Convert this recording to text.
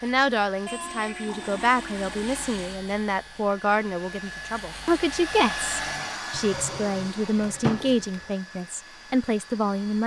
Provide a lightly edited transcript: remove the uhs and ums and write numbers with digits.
And now, darlings, it's time for you to go back or they'll be missing you, and then that poor gardener will get into trouble. How could you guess? She explained with the most engaging frankness, and placed the volume in my